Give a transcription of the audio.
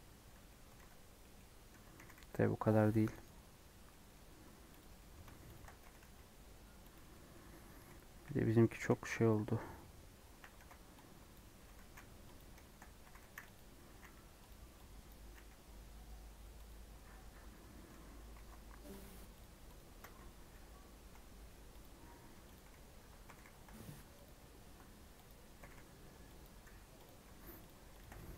Tabi bu kadar değil. Bir de bizimki çok şey oldu.